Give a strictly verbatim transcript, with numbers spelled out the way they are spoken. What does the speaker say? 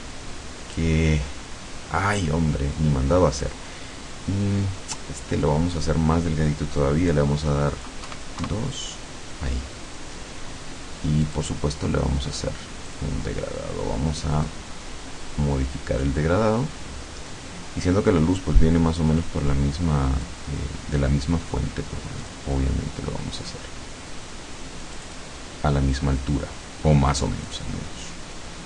que... Ay, hombre, ni mandado a hacer. Este lo vamos a hacer más delgadito todavía. Le vamos a dar dos. Ahí. Y por supuesto le vamos a hacer un degradado. Vamos a modificar el degradado. Diciendo que la luz pues viene más o menos por la misma... Eh, de la misma fuente. Pero obviamente lo vamos a hacer a la misma altura. O más o menos al menos.